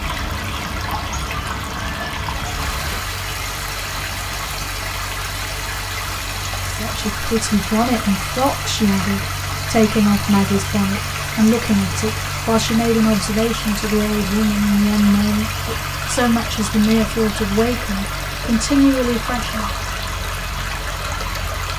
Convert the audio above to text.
Such a pretty bonnet and frock, she added, taking off Maggie's bonnet and looking at it, while she made an observation to the old woman in the unknown that so much as the mere thought of Wakem continually freshened.